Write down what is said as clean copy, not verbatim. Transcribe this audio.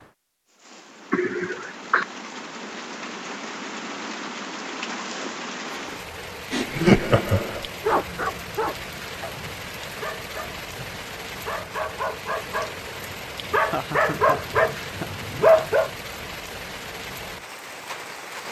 (no speech)